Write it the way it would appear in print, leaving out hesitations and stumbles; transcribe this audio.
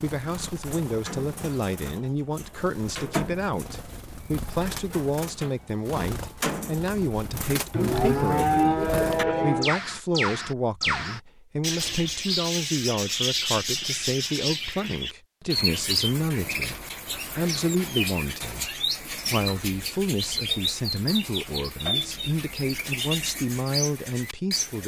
We've a house with windows to let the light in, and you want curtains to keep it out. We've plastered the walls to make them white, and now you want to paste blue paper over them. We've waxed floors to walk on, and we must pay $2 a yard for a carpet to save the oak plank. Attentiveness is a nullity, absolutely wanting, while the fullness of the sentimental organs indicate at once the mild and peaceful